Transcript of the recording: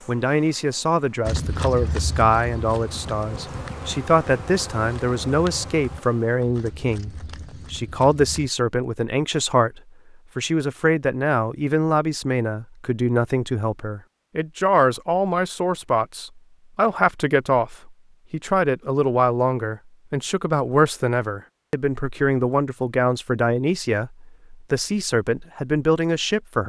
When Dionysia saw the dress the color of the sky and all its stars, she thought that this time there was no escape from marrying the king. She called the sea serpent with an anxious heart, for she was afraid that now even Labismena could do nothing to help her. "It jars all my sore spots. I'll have to get off." He tried it a little while longer, and shook about worse than ever. He had been procuring the wonderful gowns for Dionysia. The sea serpent had been building a ship for